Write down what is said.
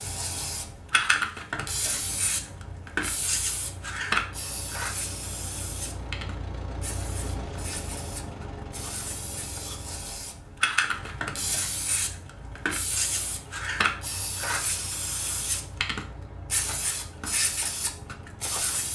(no speech)